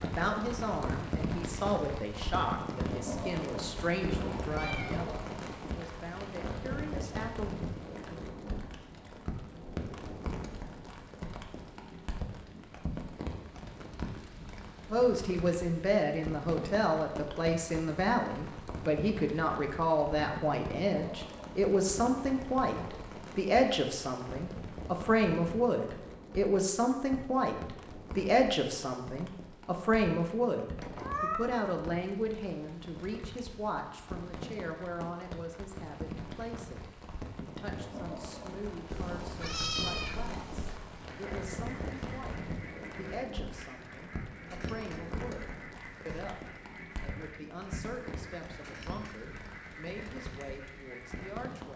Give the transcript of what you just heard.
about his arm, and he saw with a shock that his skin was strangely dry and yellow, was bound a curious Supposed he was in bed in the hotel at the place in the valley, but he could not recall that white edge. It was something white, the edge of something, a frame of wood. It was something white, the edge of something, a frame of wood. He put out a languid hand to reach his watch from the chair whereon it was his habit to place it. He touched some smooth, hard surface like glass. It was something white, the edge of something, a frame of wood. Stood up, and with the uncertain steps of a drunkard, made his way towards the archway.